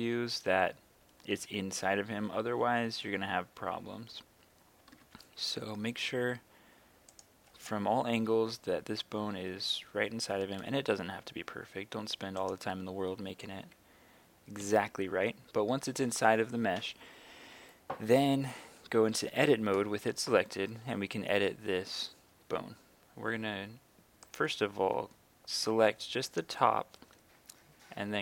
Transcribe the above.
use that is inside of him. Otherwise, you're going to have problems. So make sure from all angles that this bone is right inside of him, and it doesn't have to be perfect. Don't spend all the time in the world making it exactly right. But once it's inside of the mesh, then go into edit mode with it selected, and we can edit this bone. We're going to first of all select just the top, and then